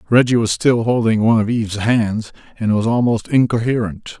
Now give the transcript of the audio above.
Reggie was still holding one of Eve's hands and was almost incoherent.